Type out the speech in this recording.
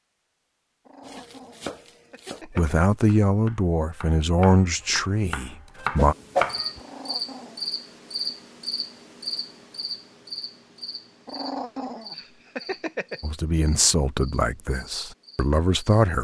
Without the yellow dwarf and his orange tree, to be insulted like this. Her lovers thought her